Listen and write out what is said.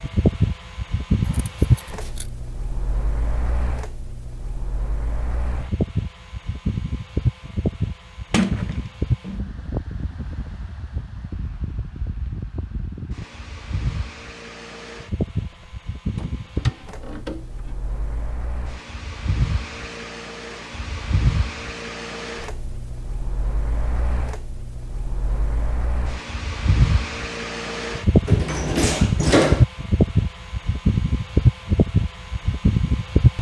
(no speech)